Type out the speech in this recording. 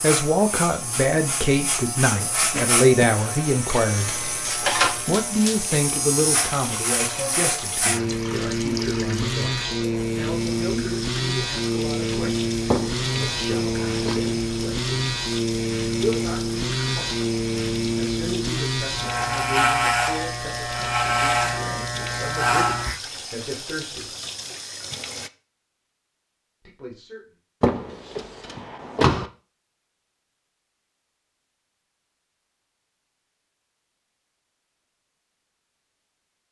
As Walcott bade Kate good night at a late hour, he inquired, "What do you think of the little comedy I suggested to you?"